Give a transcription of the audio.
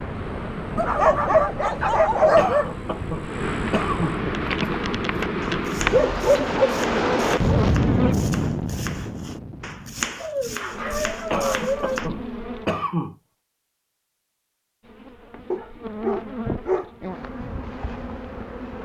(no speech)